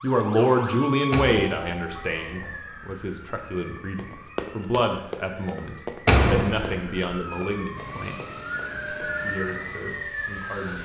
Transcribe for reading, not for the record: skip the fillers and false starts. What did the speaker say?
You are Lord Julian Wade, I understand, was his truculent greeting, for Blood, at the moment, said nothing beyond a malignant glance. Garrett inquired